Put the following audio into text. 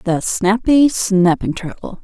The Snappy Snapping Turtle.